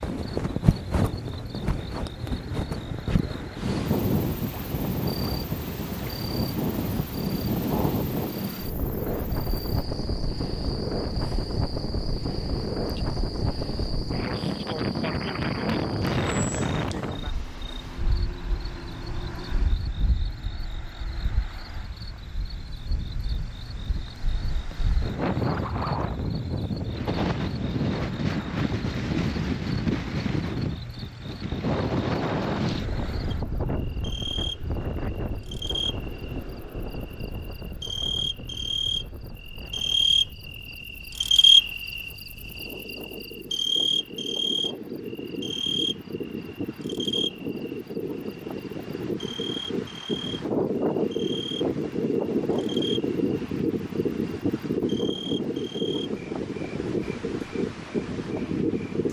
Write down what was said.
(no speech)